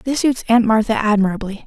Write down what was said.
This suits Aunt Martha admirably.